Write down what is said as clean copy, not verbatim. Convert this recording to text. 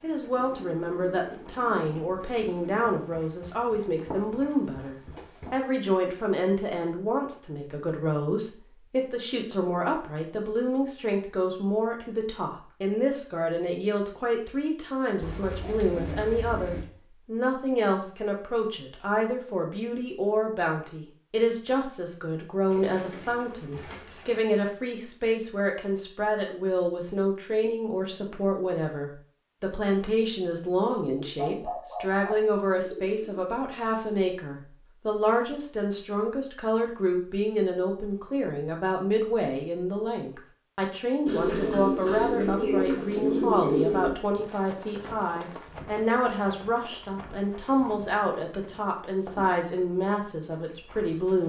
It is well to remember that the tying or pegging down of roses always makes them bloom better. Every joint from end to end wants to make a good rose. If the shoots are more upright, the blooming strength goes more to the top. In this garden it yields quite 3 times as much bloom as any other. Nothing else can approach it either for beauty or bounty. It is just as good grown as a fountain, giving it a free space where it can spread at will with no training or support whatever. The plantation is long in shape, straggling over a space of about ½ an acre, the largest and strongest coloured group being in an open clearing about midway in the length. I trained one to go up a rather upright green holly about 25 feet high, and now it has rushed up and tumbles out at the top and sides in masses of its pretty bloom.